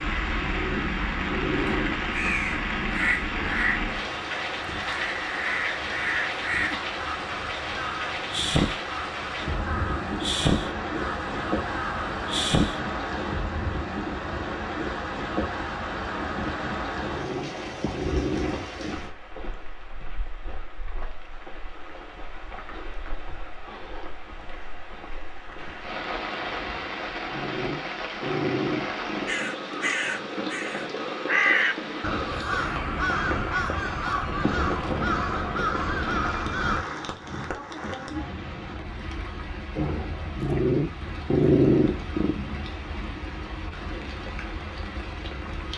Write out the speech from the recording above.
(no speech)